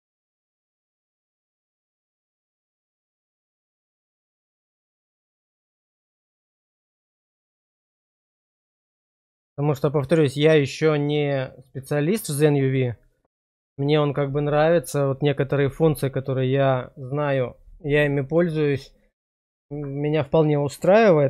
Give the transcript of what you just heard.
Потому что, повторюсь, я еще не специалист в ZenUV. Мне он как бы нравится. Вот некоторые функции, которые я знаю, я ими пользуюсь, меня вполне устраивает.